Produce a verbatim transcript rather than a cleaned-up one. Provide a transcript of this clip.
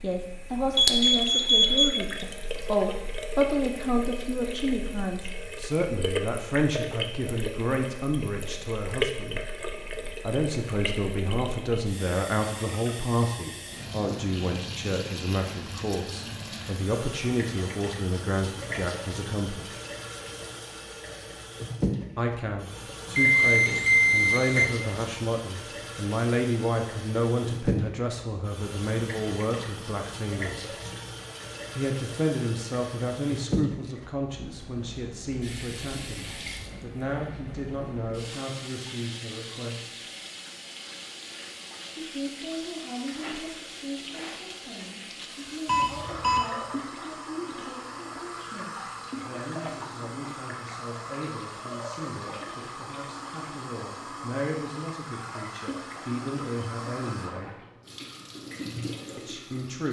Yes, I was only as a playboy Rita. Oh, not on account of your chili crimes. Certainly, that friendship had given great umbrage to her husband. I don't suppose there'll be half a dozen there out of the whole party. Aunt Ju went to church as a matter of course, and the opportunity of walking in the grounds with Jack was accomplished. I can, two cradles, and very little of the hash mutton, and my lady wife had no one to pin her dress for her but the maid of all work with black fingers. He had defended himself without any scruples of conscience when she had seemed to attack him, but now he did not know how to refuse her request. Mary was not a good creature, even in her own way. In truth,